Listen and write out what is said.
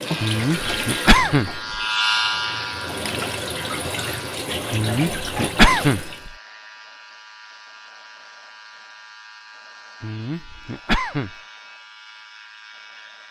(no speech)